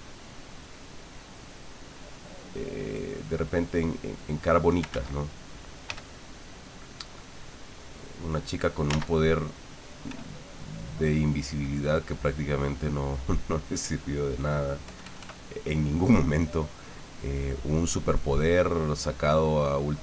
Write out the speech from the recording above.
de repente en cara bonitas, ¿no? Una chica con un poder de invisibilidad que prácticamente no le sirvió de nada en ningún momento. Un superpoder sacado a última